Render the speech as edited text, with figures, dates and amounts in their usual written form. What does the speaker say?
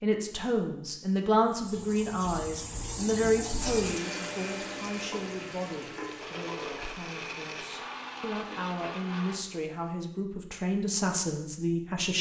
in its tones, in the glance of the green eyes, in the very pose of the gaunt, high-shouldered body, the apparent force. That hour in mystery how his group of trained assassins, the Hashishin